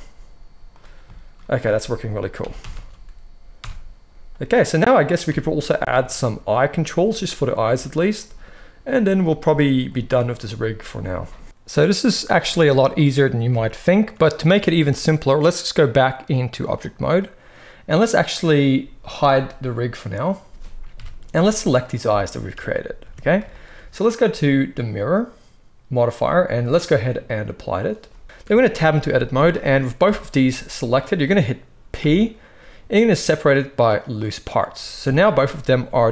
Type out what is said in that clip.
Okay, that's working really cool. Okay, so now I guess we could also add some eye controls, just for the eyes at least. And then we'll probably be done with this rig for now. So this is actually a lot easier than you might think, but to make it even simpler, let's just go back into object mode. And let's actually hide the rig for now. And let's select these eyes that we've created, okay? So let's go to the mirror modifier and let's go ahead and apply it. Then we're gonna tab into edit mode, and with both of these selected, you're gonna hit P, and you're gonna separate it by loose parts. So now both of them are